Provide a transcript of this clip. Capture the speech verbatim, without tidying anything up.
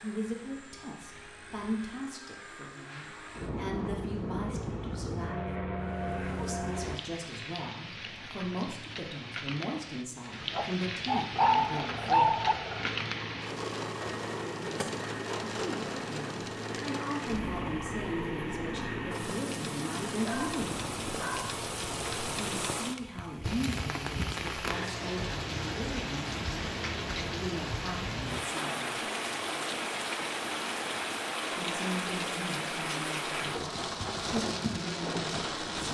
It is a grotesque, fantastic figure, and the few bystanders laugh. This answer is just as well, for most of the dolls were moist inside from the tea on the day before. I often had them saying things which appeared to be not even doing. And see how easy it is to fall straight up in the living room, and we know how to inside. It is only good to know how to